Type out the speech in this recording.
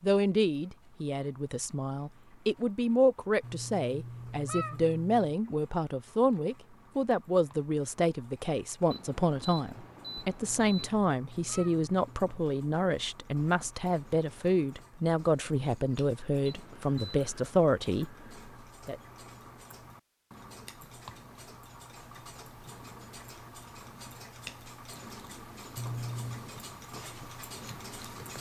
Though indeed, he added with a smile, it would be more correct to say, as if Durnmelling were part of Thornwick, for that was the real state of the case once upon a time. At the same time, he said he was not properly nourished and must have better food. Now Godfrey happened to have heard, from the best authority, that